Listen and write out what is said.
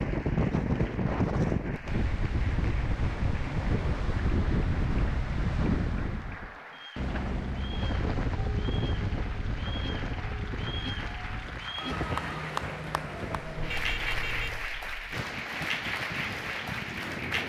(no speech)